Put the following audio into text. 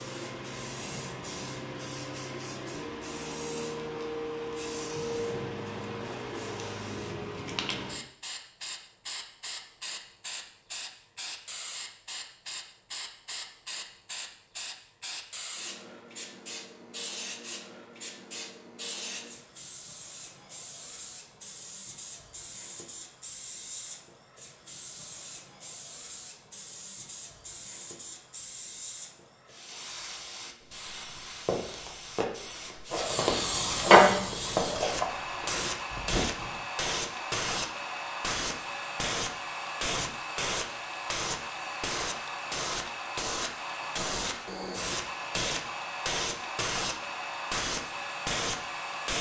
(no speech)